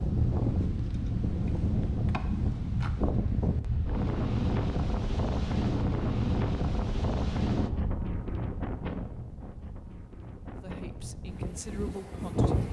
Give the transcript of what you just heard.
The heaps in considerable quantity.